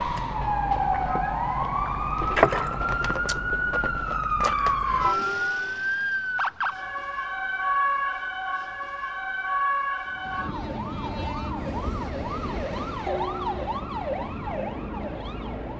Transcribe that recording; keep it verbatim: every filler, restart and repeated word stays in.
(no speech)